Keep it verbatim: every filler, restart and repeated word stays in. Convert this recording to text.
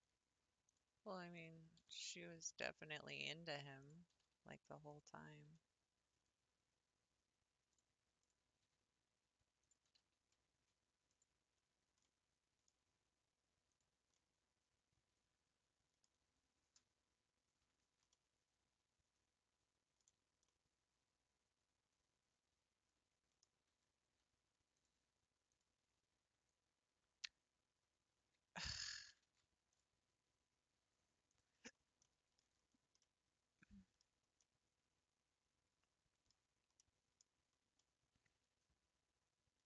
Well, I mean, she was definitely into him, like the whole time.